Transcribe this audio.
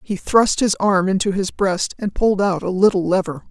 He thrust his arm into his breast and pulled out a little lever.